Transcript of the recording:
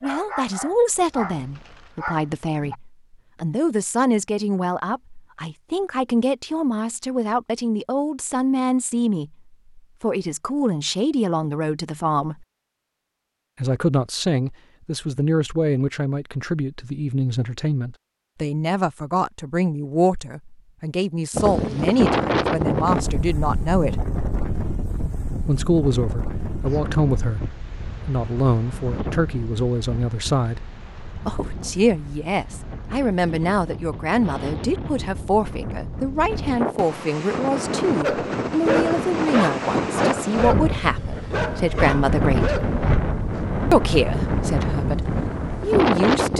"Well, that is all settled then," replied the fairy. "And though the sun is getting well up, I think I can get to your master without letting the old Sun Man see me, for it is cool and shady along the road to the farm." As I could not sing, this was the nearest way in which I might contribute to the evening's entertainment. "They never forgot to bring me water, and gave me salt many times when their master did not know it." When school was over, I walked home with her. Not alone, for Turkey was always on the other side. "Oh dear, yes. I remember now that your grandmother did put her forefinger, the right-hand forefinger it was too, in the wheel of the wringer once to see what would happen," said Grandmother Great. "Look here," said Herbert. "You used